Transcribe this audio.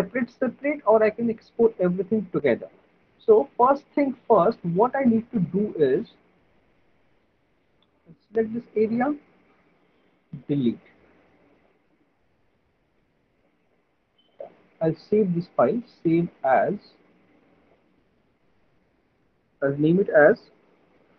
separate, or I can export everything together. So first thing first, what I need to do is select this area, delete. I'll save this file, save as, I'll name it as